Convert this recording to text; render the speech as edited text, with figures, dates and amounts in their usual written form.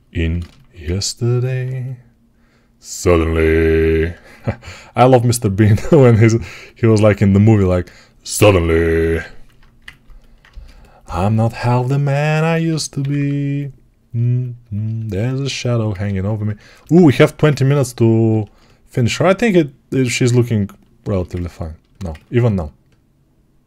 In yesterday, suddenly. I love Mr. Bean when he was like in the movie, like, suddenly. I'm not half the man I used to be. There's a shadow hanging over me. Ooh, we have 20 minutes to finish her. I think she's looking relatively fine. No, even now.